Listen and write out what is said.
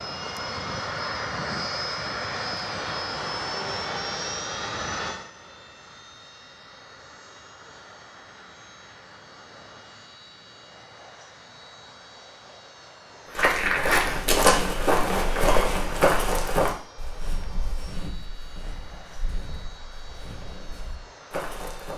(no speech)